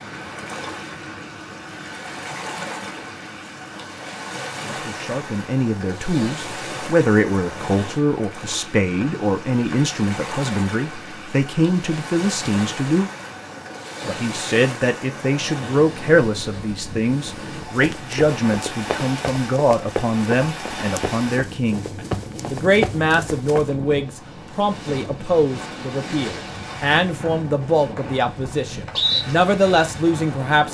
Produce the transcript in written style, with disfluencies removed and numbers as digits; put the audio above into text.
To sharpen any of their tools, whether it were a coulter or a spade or any instrument of husbandry, they came to the Philistines to do. But he said that if they should grow careless of these things, great judgments would come from God upon them and upon their king. The great mass of northern Whigs promptly opposed the repeal, and formed the bulk of the opposition, nevertheless losing perhaps